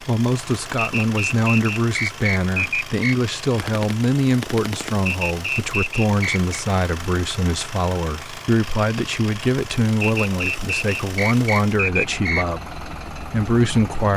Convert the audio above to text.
While most of Scotland was now under Bruce's banner, the English still held many important strongholds, which were thorns in the side of Bruce and his followers. She replied that she would give it to him willingly for the sake of one wanderer that she loved, and Bruce inquired